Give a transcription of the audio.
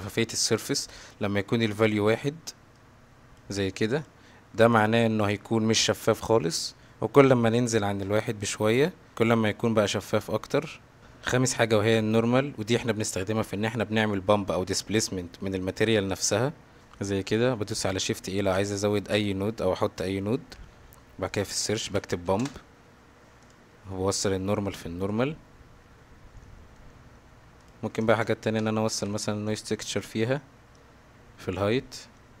شفافية السيرفس لما يكون الفاليو 1 زي كده، ده معناه انه هيكون مش شفاف خالص، وكل ما ننزل عن الواحد بشوية كل ما يكون بقى شفاف اكتر. خامس حاجة وهي النورمال، ودي احنا بنستخدمها في ان احنا بنعمل بامب او ديسبليسمنت من الماتيريال نفسها زي كده. بدوس على شيفت ايه لو عايز ازود اي نود او احط اي نود، بعد كده في السيرش بكتب بامب وبوصل النورمال في النورمال. ممكن بقى حاجات تانية ان انا اوصل مثلا نويز تكتشر فيها في الهايت